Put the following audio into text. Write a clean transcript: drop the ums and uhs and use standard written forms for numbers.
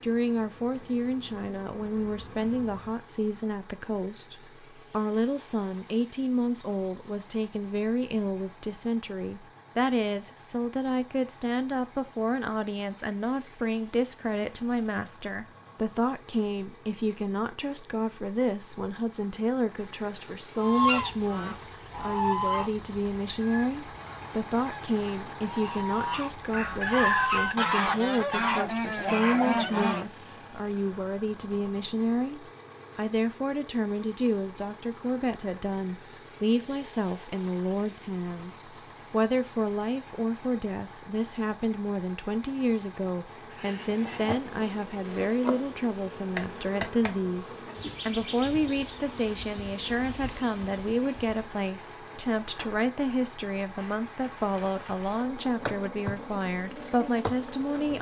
During our 4th year in China, when we were spending the hot season at the coast, our little son, 18 months old, was taken very ill with dysentery. That is, so that I could stand up before an audience and not bring discredit to my master. The thought came, if you cannot trust God for this, when Hudson Taylor could trust for so much more, are you ready to be a missionary? The thought came, if you cannot trust God for this, when Hudson Taylor could trust for so much more, are you worthy to be a missionary? I therefore determined to do as Dr. Corbett had done, leave myself in the Lord's hands. Whether for life or for death, this happened more than 20 years ago, and since then I have had very little trouble from that dread disease. And before we reached the station, the assurance had come that we would get a place. Attempt to write the history of the months that followed, a long chapter would be required, but my testimony